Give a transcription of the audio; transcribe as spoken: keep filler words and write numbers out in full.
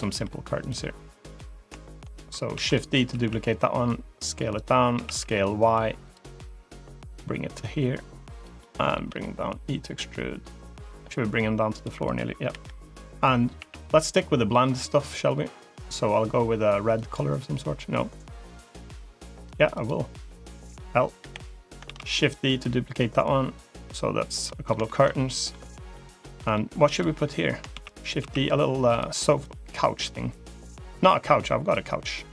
some simple curtains here. So Shift D to duplicate that one, scale it down, scale Y, bring it to here, and bring it down, E to extrude. Should we bring them down to the floor nearly? Yeah. And let's stick with the blend stuff, shall we? So I'll go with a red color of some sort. No. Yeah, I will. L. Shift D to duplicate that one. So that's a couple of curtains. And what should we put here? Shift D, a little uh, sofa couch thing. Not a couch, I've got a couch.